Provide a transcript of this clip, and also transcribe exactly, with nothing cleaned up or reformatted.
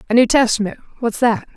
A New Testament, what's that?